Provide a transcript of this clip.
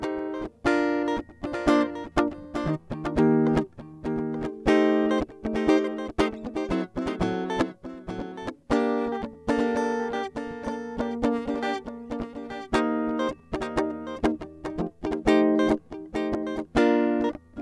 (no speech)